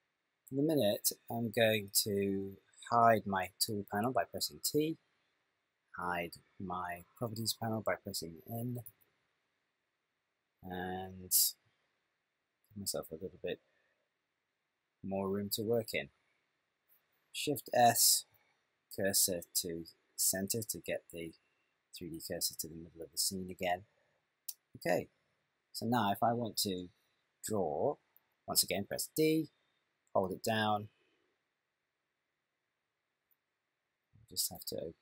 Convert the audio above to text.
In a minute, I'm going to hide my tool panel by pressing T, hide my properties panel by pressing N, and give myself a little bit more room to work in. Shift S, cursor to center to get the 3D cursor to the middle of the scene again. Okay, so now if I want to draw, once again press D, hold it down. I just have to open